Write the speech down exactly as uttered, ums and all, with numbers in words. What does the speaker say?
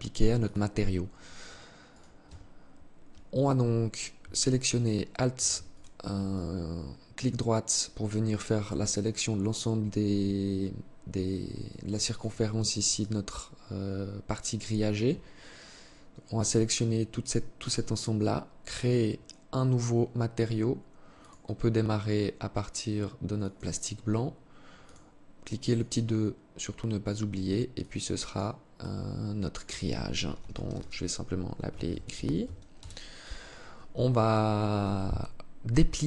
appliqué à notre matériau. On va donc sélectionner Alt, euh, clic droite pour venir faire la sélection de l'ensemble des, des, de la circonférence ici de notre euh, partie grillagée. On va sélectionner toute cette, tout cet ensemble-là, créer un nouveau matériau qu'on peut démarrer à partir de notre plastique blanc. Cliquez le petit deux, surtout ne pas oublier, et puis ce sera euh, notre grillage. Donc je vais simplement l'appeler grille. On va déplier